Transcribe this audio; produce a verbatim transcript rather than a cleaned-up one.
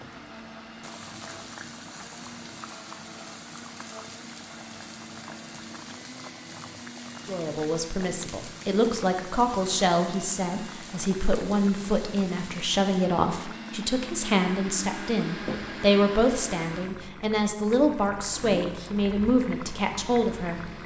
Deployable was permissible. "It looks like a cockle shell," he said, as he put one foot in after shoving it off. She took his hand and stepped in. They were both standing, and as the little bark swayed he made a movement to catch hold of her.